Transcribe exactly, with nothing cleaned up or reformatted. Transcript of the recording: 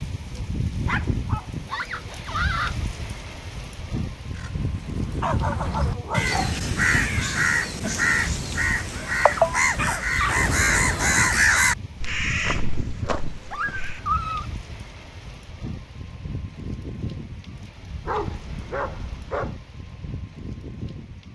(no speech)